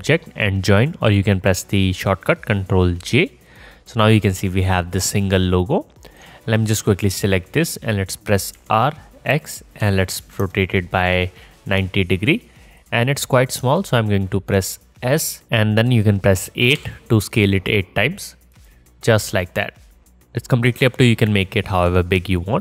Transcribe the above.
check and join, or you can press the shortcut Ctrl+J. So now you can see we have the single logo. Let me just quickly select this and let's press R, X, and let's rotate it by 90 degrees. And it's quite small, so I'm going to press S, and then you can press 8 to scale it 8 times, just like that. It's completely up to you. You can make it however big you want.